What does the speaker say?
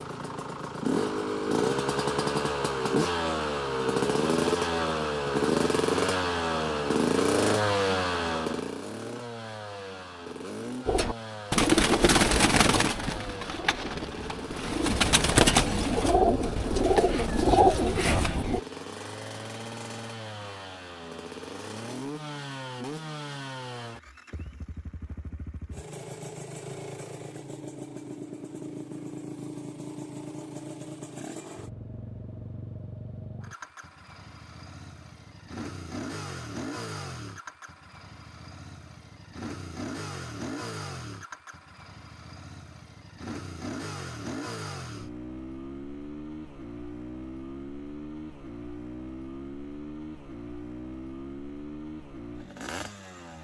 (no speech)